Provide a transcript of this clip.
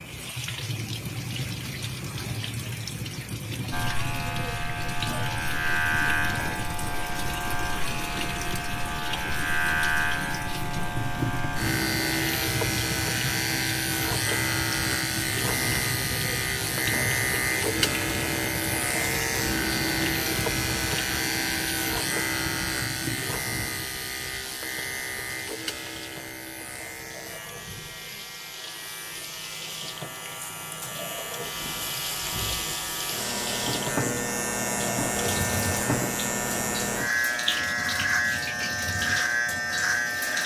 (no speech)